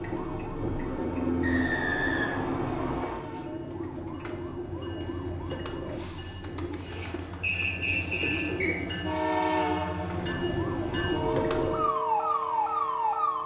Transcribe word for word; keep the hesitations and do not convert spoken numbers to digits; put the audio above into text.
(no speech)